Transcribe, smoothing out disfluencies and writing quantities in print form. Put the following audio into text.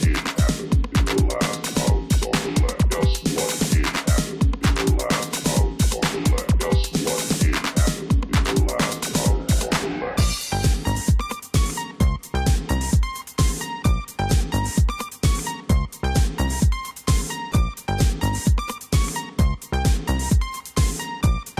(no speech)